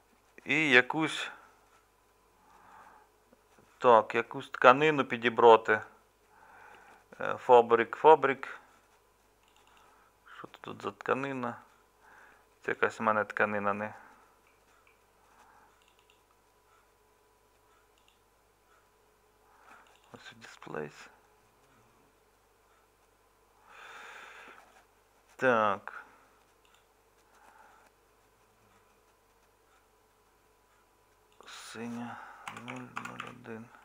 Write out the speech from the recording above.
І якусь тканину підібрати. Фабрик. Що тут за тканина? Це якась в мене тканина не. Ось displays. Так. Синя 001.